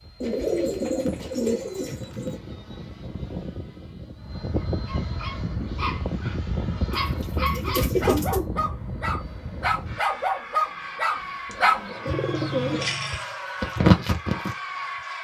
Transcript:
(no speech)